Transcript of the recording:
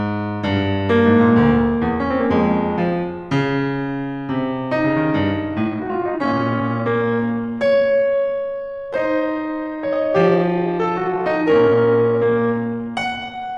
(no speech)